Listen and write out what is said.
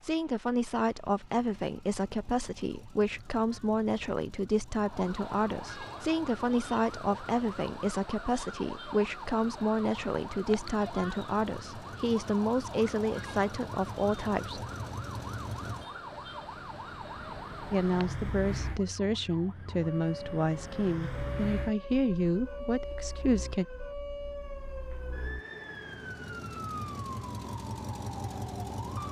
Seeing the funny side of everything is a capacity which comes more naturally to this type than to others. Seeing the funny side of everything is a capacity which comes more naturally to this type than to others. He is the most easily excited of all types. He announced the bird's desertion to the most wise king. And if I hear you, what excuse can...